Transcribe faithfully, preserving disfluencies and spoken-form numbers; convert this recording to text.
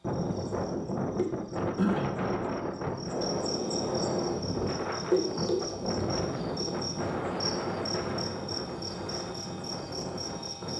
(no speech)